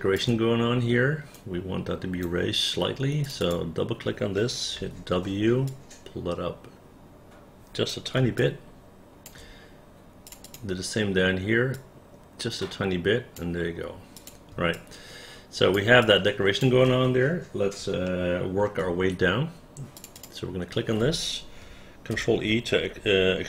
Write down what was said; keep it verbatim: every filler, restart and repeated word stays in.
decoration going on here. We want that to be raised slightly, so double click on this, hit W, pull that up just a tiny bit. Do the same down here, just a tiny bit, and there you go. Right, so we have that decoration going on there. Let's uh, work our way down. So we're going to click on this, Control E to uh,